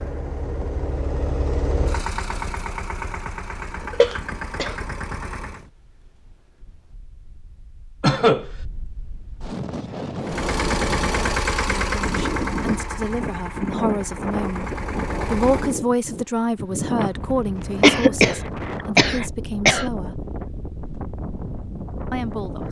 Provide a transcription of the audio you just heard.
And to deliver her from the horrors of the moment, the raucous voice of the driver was heard calling to his horses, and the pace became slower. I am Bulldogs.